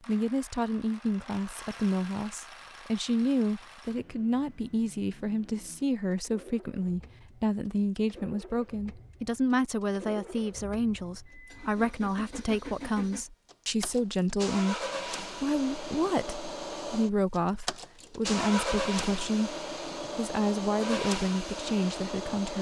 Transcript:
McGinnis taught an evening class at the mill house, and she knew that it could not be easy for him to see her so frequently now that the engagement was broken. It doesn't matter whether they are thieves or angels. I reckon I'll have to take what comes. She's so gentle and... Why, what? He broke off, with an unspoken question, his eyes widely open at the change that had come to her